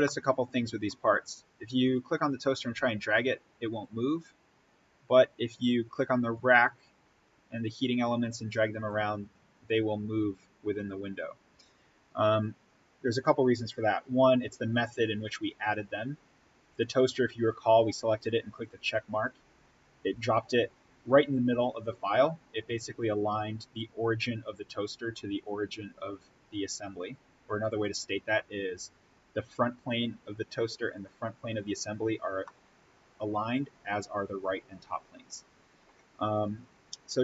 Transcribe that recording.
Notice a couple things with these parts. If you click on the toaster and try and drag it, it won't move. But if you click on the rack and the heating elements and drag them around, they will move within the window. There's a couple reasons for that. One, it's the method in which we added them. The toaster, if you recall, we selected it and clicked the check mark. It dropped it right in the middle of the file. It basically aligned the origin of the toaster to the origin of the assembly. Or another way to state that is the front plane of the toaster and the front plane of the assembly are aligned, as are the right and top planes.